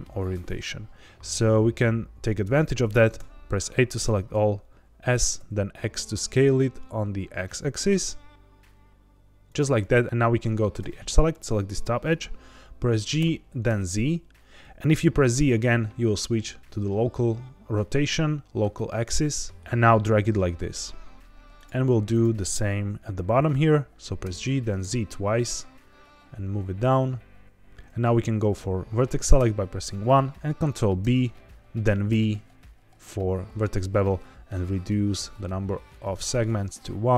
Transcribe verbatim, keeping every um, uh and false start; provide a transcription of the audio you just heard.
orientation. So we can take advantage of that, press A to select all, S, then X to scale it on the X-axis, just like that. And now we can go to the edge select, select this top edge, press G, then Z. And if you press Z again, you will switch to the local rotation, local axis, and now drag it like this. And we'll do the same at the bottom here. So press G, then Z twice, and move it down. And now we can go for vertex select by pressing one and control B, then V for vertex bevel, and reduce the number of segments to one.